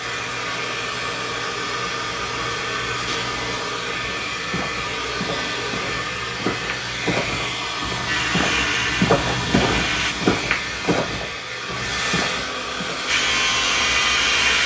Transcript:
(no speech)